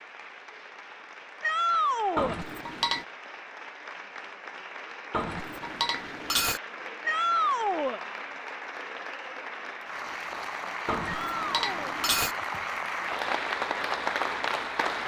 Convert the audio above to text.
No!